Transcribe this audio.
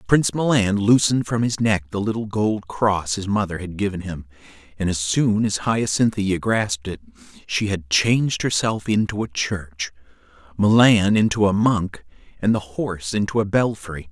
Prince Milan loosened from his neck the little gold cross his mother had given him, and as soon as Hyacinthia grasped it, she had changed herself into a church, Milan into a monk, and the horse into a belfry.